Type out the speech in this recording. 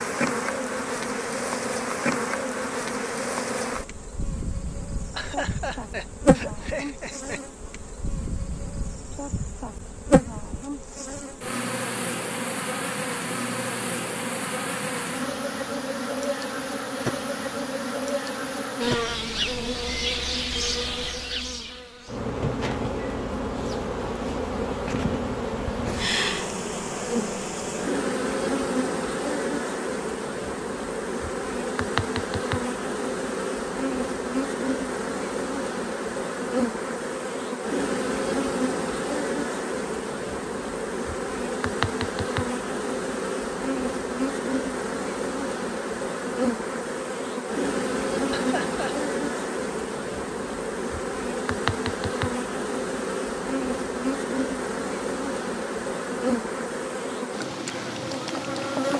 (no speech)